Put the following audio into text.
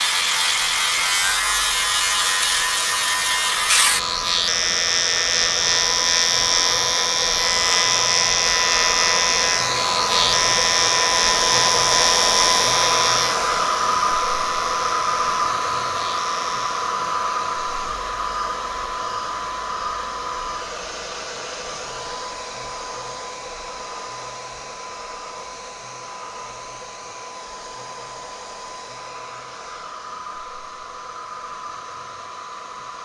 (no speech)